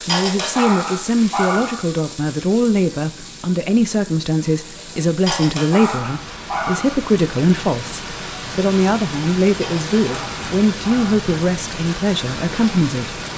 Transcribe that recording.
Now we have seen that the semi-theological dogma that all labour, under any circumstances, is a blessing to the labourer, is hypocritical and false. But on the other hand, labour is good when due hope of rest and pleasure accompanies it.